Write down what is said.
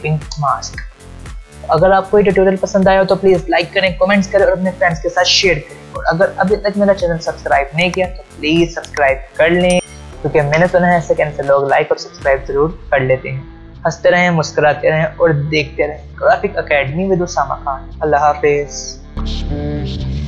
Pink mask. अगर आपको ये ट्यूटोरियल पसंद आया हो तो प्लीज लाइक करें, कमेंट्स करें और अपने फ्रेंड्स के साथ शेयर करें। और अगर अभी तक मेरा चैनल सब्सक्राइब नहीं किया तो प्लीज सब्सक्राइब कर लें, क्योंकि मैंने सुना है सेकंड से लोग लाइक और सब्सक्राइब जरूर कर लेते हैं। हंसते रहें, मुस्कुराते रहें और देखते रहें graphic academy with Usama Khan. Allah Hafiz.